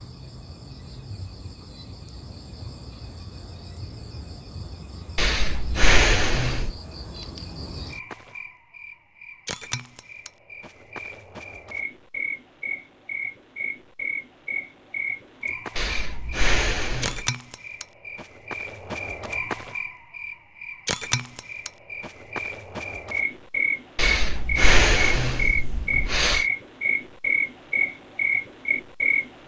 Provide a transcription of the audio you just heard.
(no speech)